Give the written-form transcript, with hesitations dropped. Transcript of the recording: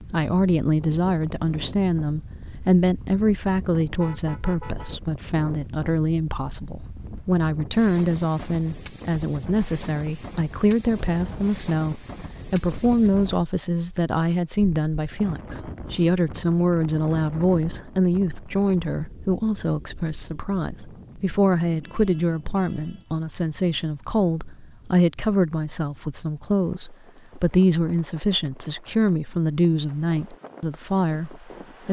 I ardently desired to understand them, and bent every faculty towards that purpose, but found it utterly impossible. When I returned, as often as it was necessary, I cleared their path from the snow, and performed those offices that I had seen done by Felix. She uttered some words in a loud voice, and the youth joined her, who also expressed surprise. Before I had quitted your apartment, on a sensation of cold, I had covered myself with some clothes, but these were insufficient to secure me from the dews of night. Of the fire,